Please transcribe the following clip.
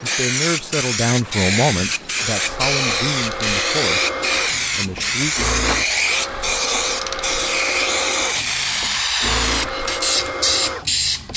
If their nerves settle down for a moment, that pollen beam from the forest and the shriek